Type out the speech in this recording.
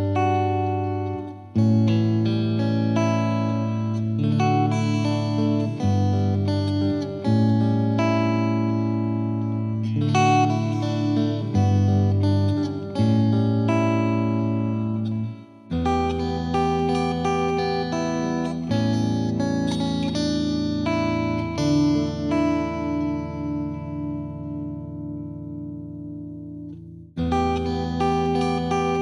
(no speech)